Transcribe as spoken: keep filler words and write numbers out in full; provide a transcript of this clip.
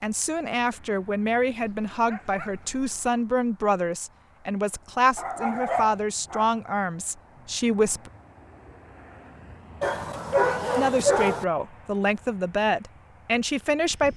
And soon after, when Mary had been hugged by her two sunburned brothers and was clasped in her father's strong arms, she whispered, "Another straight row, the length of the bed." And she finished by